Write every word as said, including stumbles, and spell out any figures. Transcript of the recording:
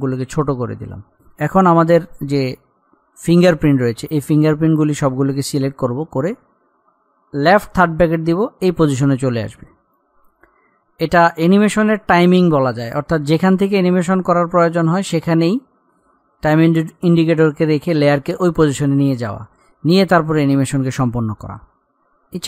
গুলোকে ছোট করে দিলাম। এখন আমাদের যে ফিঙ্গারপ্রিন্ট রয়েছে এই ফিঙ্গারপ্রিন্টগুলি সবগুলোকে সিলেক্ট করব, করে লেফট থার্ড ব্র্যাকেট দিব, এই পজিশনে চলে আসবে। এটা অ্যানিমেশনের টাইমিং বলা যায়, অর্থাৎ যেখান থেকে অ্যানিমেশন করার প্রয়োজন হয় সেখানেই টাইম ইন্ডিকেটরকে রেখে লেয়ারকে ওই পজিশনে নিয়ে যাওয়া, নিয়ে তারপরে অ্যানিমেশনকে সম্পন্ন করা।